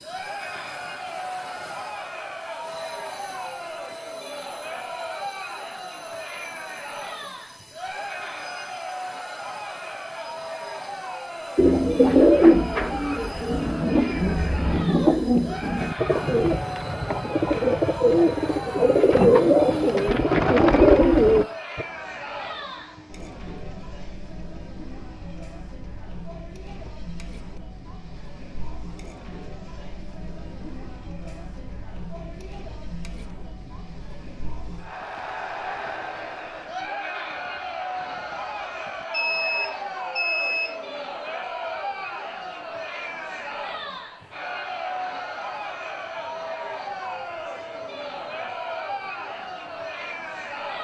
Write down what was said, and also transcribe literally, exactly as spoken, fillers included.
(no speech)